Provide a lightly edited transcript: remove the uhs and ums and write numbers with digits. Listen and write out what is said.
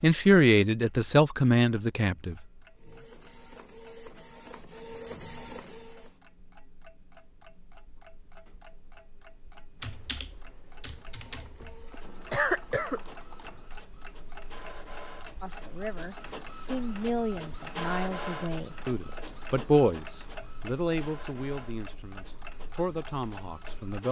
infuriated at the self-command of the captive. Across the river seemed millions of miles away. But boys, little able to wield the instruments, tore the tomahawks from the